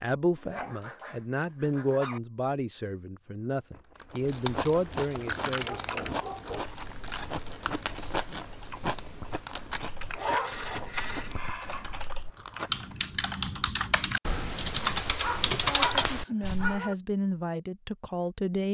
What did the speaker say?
Abu Fatma had not been Gordon's body servant for nothing. He had been taught during his service. Simona has been invited to call today